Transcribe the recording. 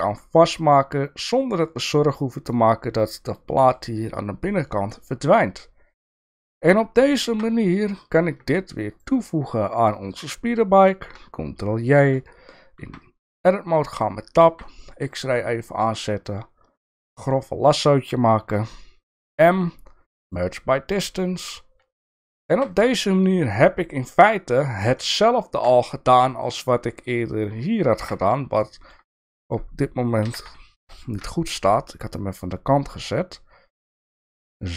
kan vastmaken zonder het er zorg hoeven te maken dat de plaat hier aan de binnenkant verdwijnt. En op deze manier kan ik dit weer toevoegen aan onze speederbike. Ctrl-J, in edit mode gaan met tab, X-ray even aanzetten, grove lassootje maken, M, merge by distance. En op deze manier heb ik in feite hetzelfde al gedaan als wat ik eerder hier had gedaan, wat op dit moment niet goed staat. Ik had hem even aan de kant gezet.